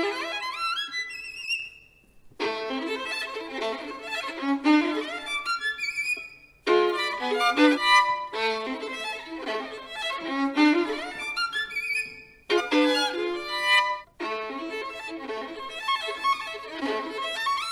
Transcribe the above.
(no speech)